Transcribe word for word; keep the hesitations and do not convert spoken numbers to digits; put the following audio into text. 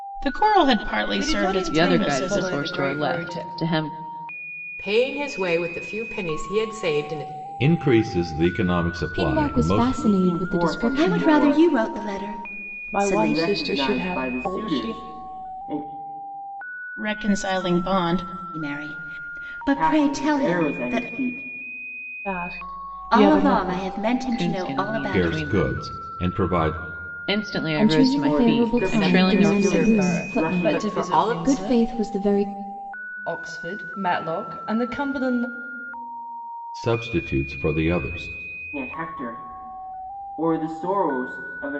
The coral had partly served its purpose. The other guy at the horse store left to him. Paying his way with the few pennies he had saved in it increases the economic supply. King was fascinated with the description. I would rather you wrote the letter. My one sister should have reconciling bond. Mary, but pray tell him that all along I have meant him to know all about it. Goods and provide. Instantly I rose to my feet and trailing the Oxford, but for all of good faith was the very Oxford, Matlock, and the Cumberland substitutes for the others. Yet Hector, or the sorrows of